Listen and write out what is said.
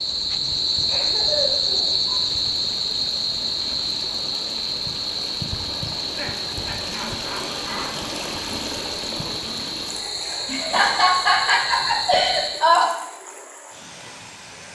(no speech)